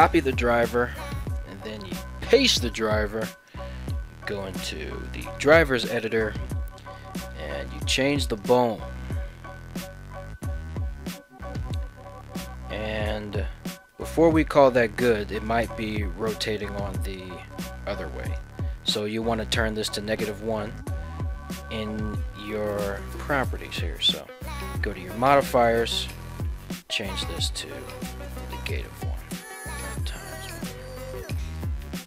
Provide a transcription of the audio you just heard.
copy the driver, and then you paste the driver. Go into the drivers editor and you change the bone. And before we call that good, it might be rotating on the other way. So you want to turn this to -1 in your properties here. So go to your modifiers, change this to -1.